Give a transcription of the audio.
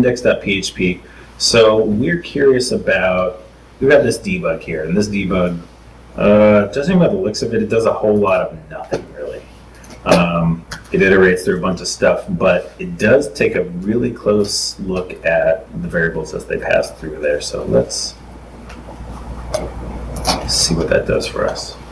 index.php. So we're curious about, we've got this debug here, and this debug, judging by the looks of it, it does a whole lot of nothing really. It iterates through a bunch of stuff, but it does take a really close look at the variables as they pass through there. So let's see what that does for us.